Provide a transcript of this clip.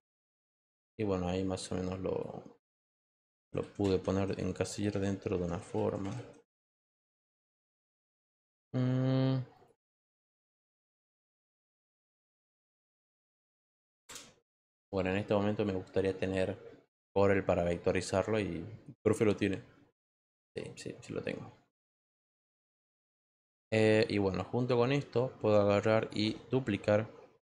Y bueno, ahí más o menos lo pude poner, encasillar dentro de una forma. Bueno, en este momento me gustaría tener Corel para vectorizarlo y el profe lo tiene. Sí lo tengo. Y bueno, junto con esto puedo agarrar y duplicar